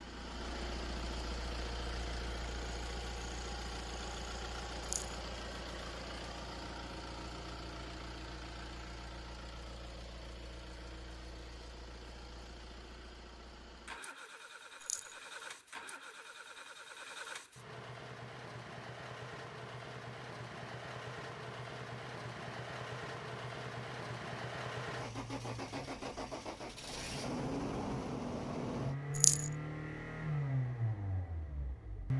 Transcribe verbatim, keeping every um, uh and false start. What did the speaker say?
(no speech)